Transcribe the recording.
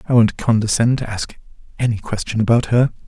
I won't condescend to ask any question about her.